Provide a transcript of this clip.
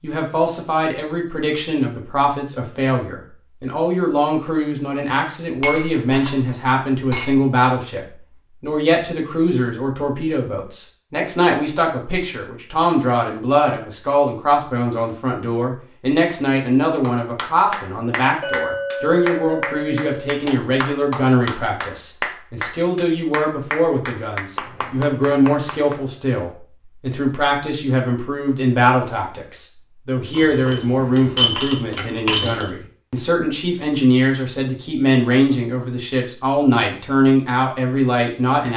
You have falsified every prediction of the prophets of failure. In all your long cruise, not an accident worthy of mention has happened to a single battleship, nor yet to the cruisers or torpedo boats. Next night we stuck a picture, which Tom drawed in blood, of a skull and crossbones on the front door, and next night another one of a coffin on the back door. During your world cruise, you have taken your regular gunnery practice, and skilled though you were before with the guns, you have grown more skillful still, and through practice you have improved in battle tactics, though here there is more room for improvement than in your gunnery. And certain chief engineers are said to keep men ranging over the ships all night, turning out every light not an